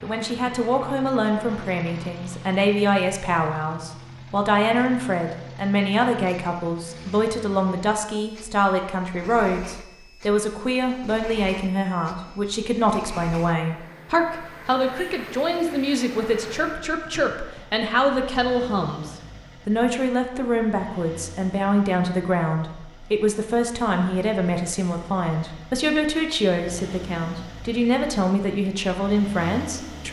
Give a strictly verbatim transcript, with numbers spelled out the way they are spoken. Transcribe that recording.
when she had to walk home alone from prayer meetings and A V I S powwows, while Diana and Fred and many other gay couples loitered along the dusky, starlit country roads, there was a queer, lonely ache in her heart which she could not explain away. Hark! How the cricket joins the music with its chirp, chirp, chirp, and how the kettle hums. The notary left the room backwards and bowing down to the ground. It was the first time he had ever met a similar client. Monsieur Bertuccio, said the Count, did you never tell me that you had travelled in France?